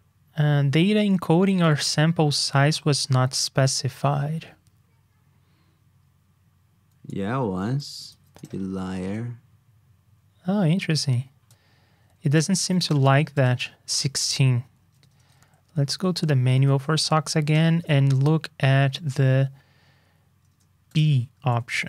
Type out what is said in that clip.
Data encoding or sample size was not specified. Yeah, it was. You liar. Oh, interesting. It doesn't seem to like that 16. Let's go to the manual for socks again and look at the B option.